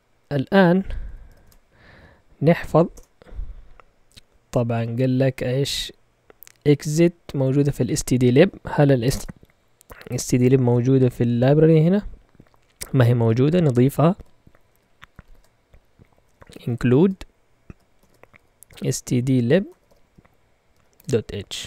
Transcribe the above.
الآن نحفظ. طبعا قال لك ايش exit موجودة في stdlib. هل stdlib موجودة في اللايبراري هنا؟ ما هي موجودة، نضيفها include stdlib.h.